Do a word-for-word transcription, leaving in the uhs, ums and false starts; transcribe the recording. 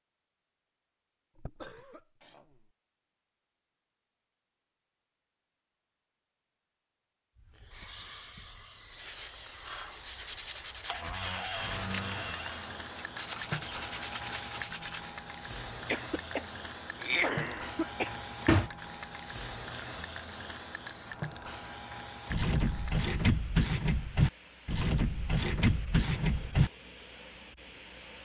(no speech)